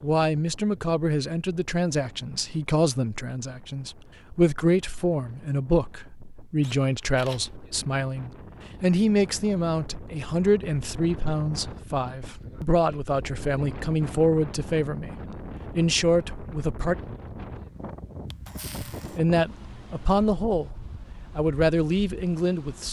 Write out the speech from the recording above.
Why, Mr. Micawber has entered the transactions, he calls them transactions, with great form in a book, rejoined Traddles, smiling, and he makes the amount 103 pounds 5, abroad without your family coming forward to favour me. In short, with a part in that, upon the whole, I would rather leave England with